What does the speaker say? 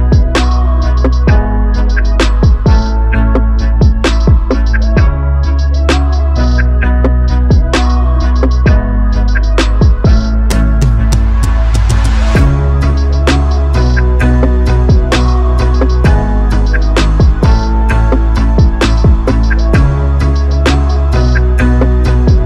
(no speech)